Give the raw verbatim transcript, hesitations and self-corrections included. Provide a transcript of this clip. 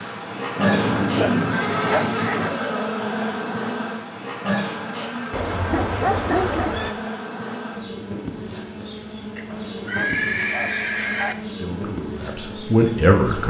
Whatever,